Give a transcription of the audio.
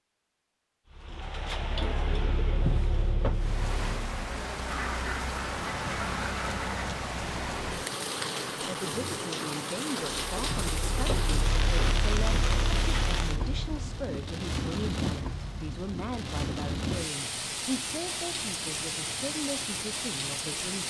These were manned by the Baratarians, who served their peoples with a steadiness and precision of their